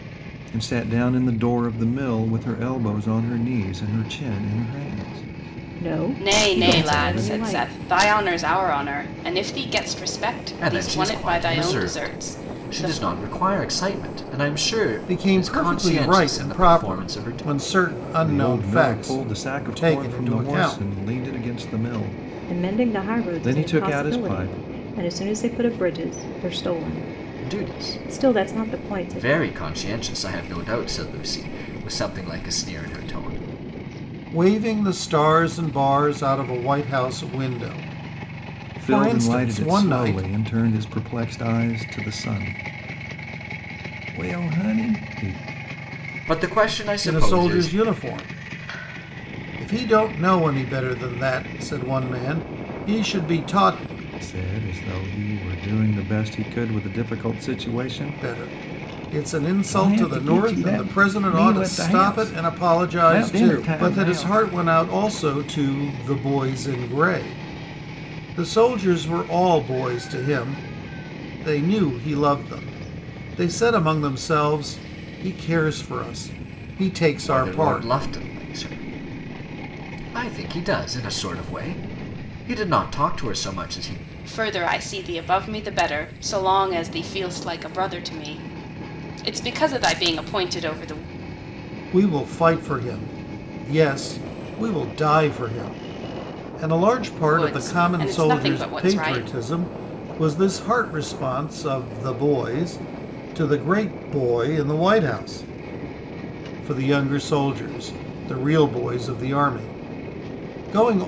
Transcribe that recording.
and sat down in the door of the mill with her elbows on her knees and her chin in her hands. No. Nay, lad, said Seth. Thy honour's our honour, and if thee get'st respect, thee'st won it by thy own deserts. She does not require excitement, and I am sure became perfectly right and proper when certain unknown facts pulled the sack of corn from the horse and leaned it against the mill. And mending the high roads. Then he took out his pipe. And as soon as they put up bridges, they're stolen. Duties. Still, that's not the point. Very conscientious, I have no doubt, said Lucy, with something like a sneer in her tone. Waving the stars and bars out of a White House window. Filled and lighted it slowly and turned his perplexed eyes to the sun. Well, honey, but the question, I suppose, in a soldier's uniform. If he don't know any better than that, said one man, he should be taught, he said, as though he were doing the best he could with a difficult situation. Better. It's an insult to the North, and the President ought to stop it and apologize too. But that his heart went out also to the boys in gray. The soldiers were all boys to him. They knew he loved them. They said among themselves, he cares for us. He takes our part. Lord Lufton likes her. I think he does, in a sort of way. He did not talk to her so much as he... Further I see thee above me the better, so long as thee feelst like a brother to me. It's because of thy being appointed over the... We will fight for him. Yes, we will die for him. And a large part of the common soldier's patriotism was this heart response of the boys to the great boy in the White House. For the younger soldiers, the real boys of the army. Going